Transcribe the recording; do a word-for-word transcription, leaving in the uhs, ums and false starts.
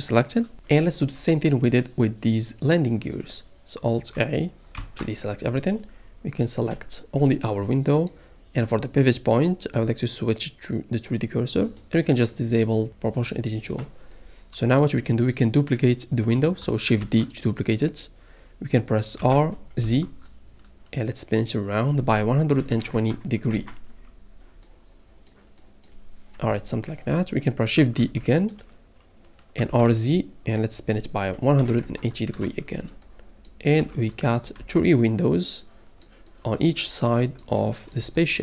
selected. And let's do the same thing we did with these landing gears. So Alt A to deselect everything. We can select only our window. And for the pivot point, I would like to switch to the three D cursor, and we can just disable proportion editing tool. So now what we can do, we can duplicate the window. So Shift D to duplicate it. We can press R, Z, and let's spin it around by one hundred twenty degree. All right, something like that. We can press Shift D again and R Z, and let's spin it by one hundred eighty degree again. And we got three windows on each side of the spaceship.